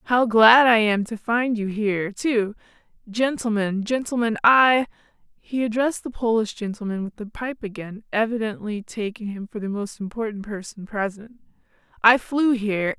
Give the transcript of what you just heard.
How glad I am to find you here, too. Gentlemen, He addressed the Polish gentleman with the pipe again, evidently taking him for the most important person present. I flew here